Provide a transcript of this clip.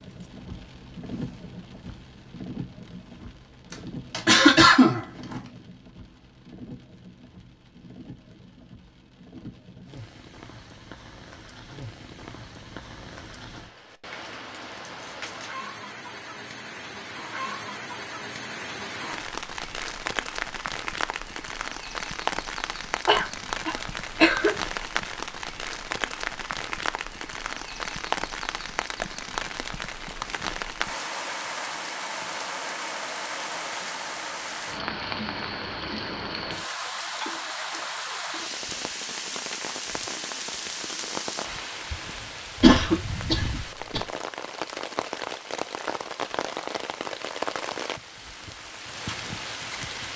(no speech)